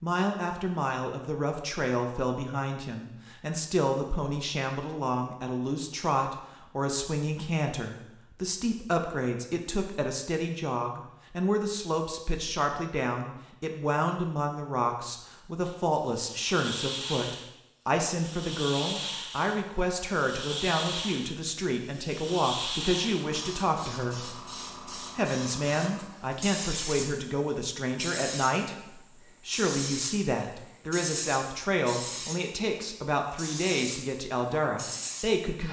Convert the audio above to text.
Mile after mile of the rough trail fell behind him, and still the pony shambled along at a loose trot or a swinging canter. The steep upgrades it took at a steady jog, and where the slopes pitched sharply down, it wound among the rocks with a faultless sureness of foot. I send for the girl. I request her to go down with you to the street and take a walk because you wish to talk to her. Heavens, man, I can't persuade her to go with a stranger at night. Surely you see that. There is a south trail, only it takes about 3 days to get to Eldara. They could